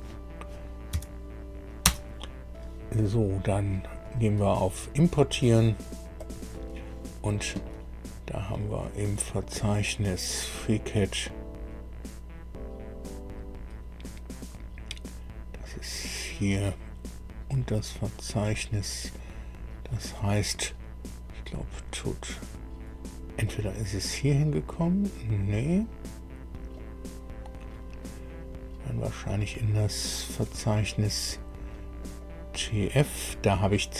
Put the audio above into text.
So, dann gehen wir auf Importieren und da haben wir im Verzeichnis FreeCAD, das ist hier, und das Verzeichnis, das heißt, ich glaube, entweder ist es hier hingekommen, nee, dann wahrscheinlich in das Verzeichnis TF, da habe ich